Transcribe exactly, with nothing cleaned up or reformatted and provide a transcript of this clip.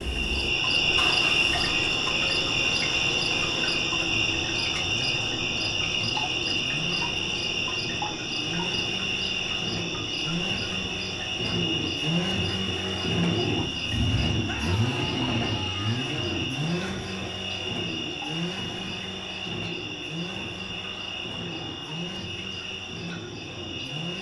(no speech)